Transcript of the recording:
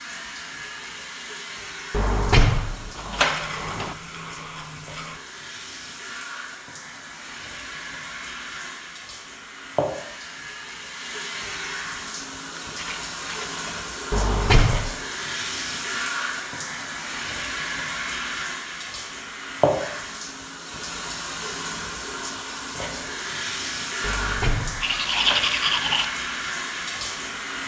(no speech)